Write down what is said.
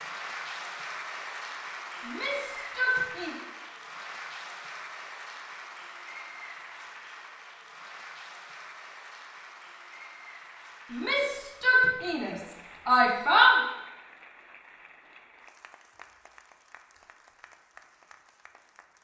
Mr. P. Mr. Penis, I found.